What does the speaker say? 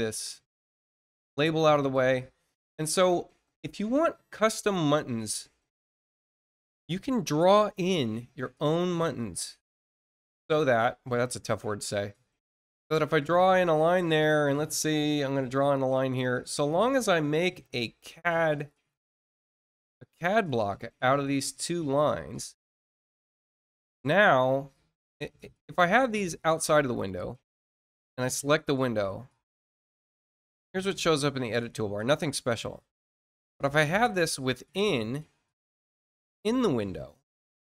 this label out of the way. And so if you want custom muntins, you can draw in your own muntins so that, boy, that's a tough word to say. So that if I draw in a line there, and let's see, I'm going to draw in a line here. So long as I make a CAD block out of these two lines, now, if I have these outside of the window, and I select the window, here's what shows up in the edit toolbar, nothing special. But if I have this within the window,